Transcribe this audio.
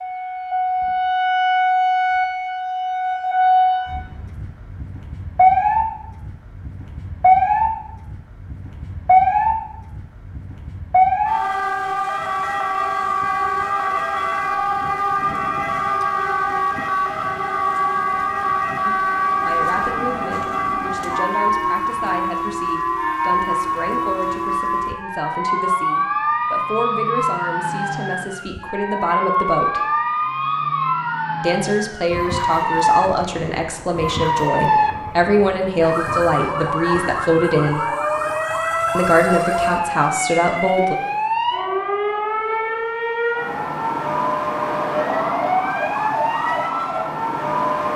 Dantes sprang forward to precipitate himself into the sea, but 4 vigorous arms seized him as his feet quitted the bottom of the boat. Dancers, players, talkers all uttered an exclamation of joy. Everyone inhaled with delight the breeze that floated in. The garden of the Count's house stood out boldly.